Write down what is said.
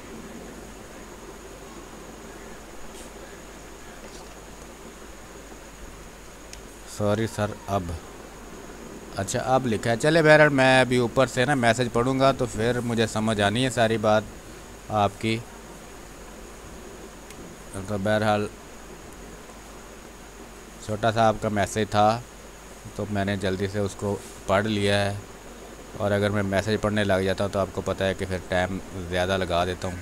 Sorry sir अब अच्छा अब लिखा है। चले बहरहाल मैं अभी ऊपर से ना मैसेज पढ़ूंगा तो फिर मुझे समझ आनी है सारी बात आपकी। तो बहरहाल छोटा सा आपका मैसेज था तो मैंने जल्दी से उसको पढ़ लिया है, और अगर मैं मैसेज पढ़ने लग जाता हूँ तो आपको पता है कि फिर टाइम ज़्यादा लगा देता हूँ।